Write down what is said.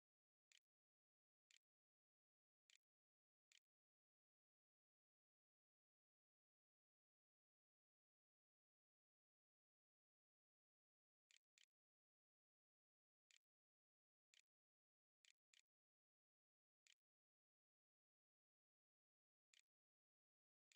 (no speech)